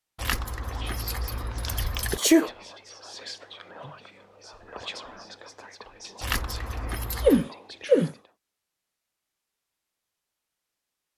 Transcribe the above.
Achoo!